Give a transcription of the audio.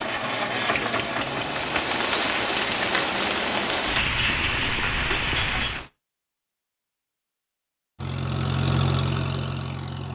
(no speech)